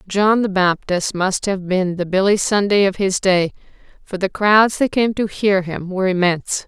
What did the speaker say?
John the Baptist must have been the Billy Sunday of his day, for the crowds that came to hear him were immense.